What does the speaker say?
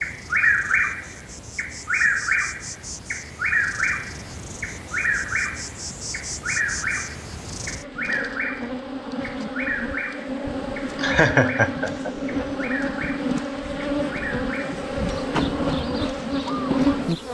(no speech)